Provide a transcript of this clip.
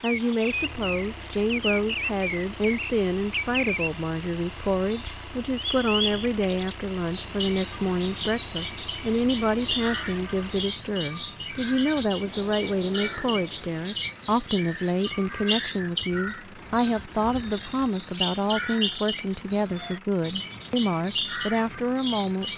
As you may suppose, Jane grows haggard and thin in spite of old Marjorie's porridge, which is put on every day after lunch for the next morning's breakfast, and anybody passing gives it a stir. Did you know that was the right way to make porridge, Derek? Often of late, in connection with you, I have thought of the promise about all things working together for good. Remark that after a moment